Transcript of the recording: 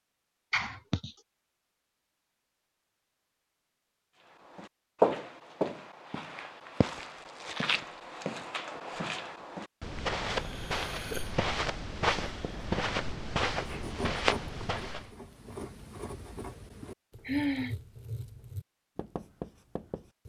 (no speech)